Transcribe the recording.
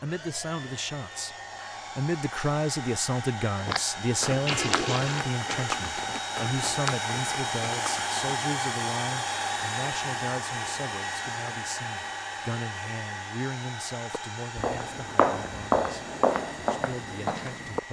Amid the sound of the shots, amid the cries of the assaulted guards, the assailants had climbed the entrenchment, on whose summit municipal guards, soldiers of the line, and National Guards from the suburbs could now be seen, gun in hand, rearing themselves to more than half the height of the lines, which filled the entrenched